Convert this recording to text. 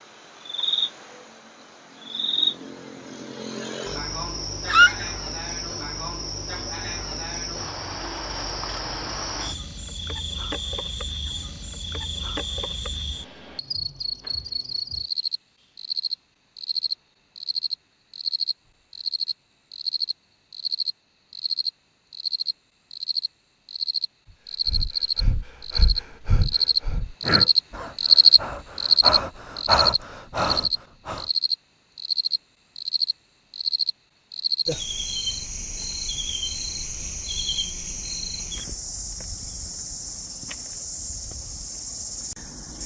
(no speech)